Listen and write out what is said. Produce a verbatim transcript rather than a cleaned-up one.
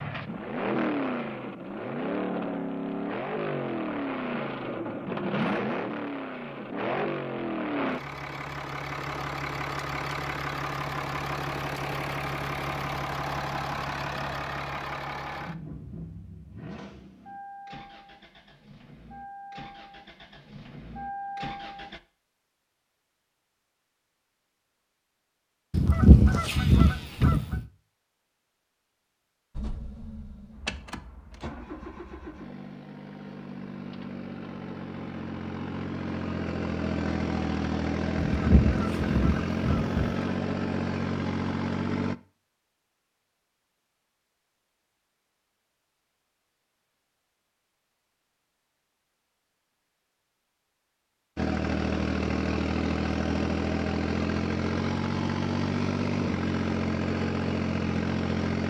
(no speech)